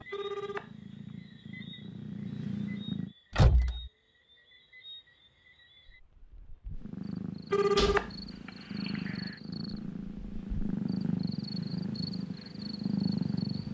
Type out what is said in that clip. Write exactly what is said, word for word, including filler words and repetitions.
(no speech)